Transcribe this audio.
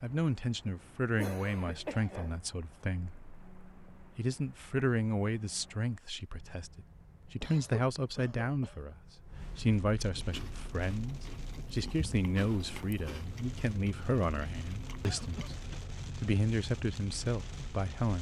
I've no intention of frittering away my strength on that sort of thing. It isn't frittering away the strength, she protested. She turns the house upside down for us. She invites our special friends. She scarcely knows Frida. We can't leave her on our hands. Distance. To be Interceptors himself, by Helen.